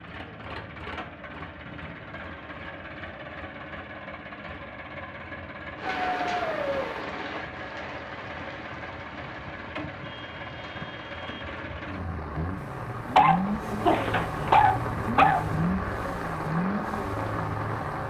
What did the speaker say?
(no speech)